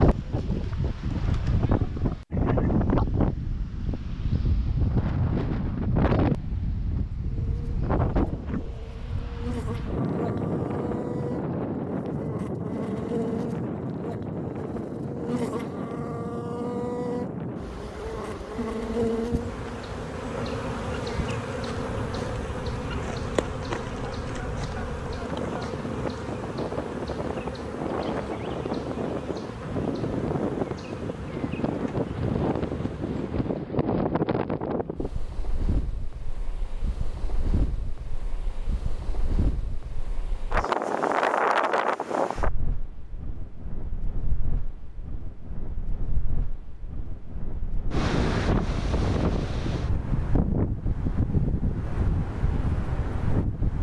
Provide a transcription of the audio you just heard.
(no speech)